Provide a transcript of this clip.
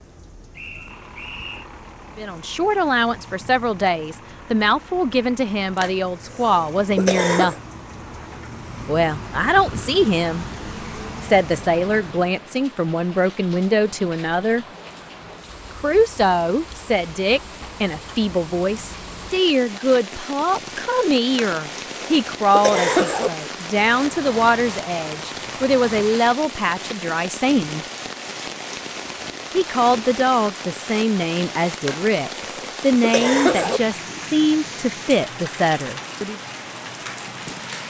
Been on short allowance for several days, the mouthful given to him by the old squaw was a mere nothing. "Well, I don't see him," said the sailor, glancing from one broken window to another. "Crusoe," said Dick, in a feeble voice, "dear good Pop, come here." He crawled, as he spoke, down to the water's edge, where there was a level patch of dry sand. He called the dog the same name as did Rick, the name that just seemed to fit the setter.